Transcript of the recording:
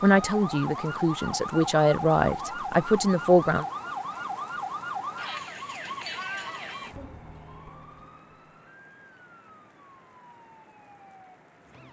When I told you the conclusions at which I had arrived, I put in the foreground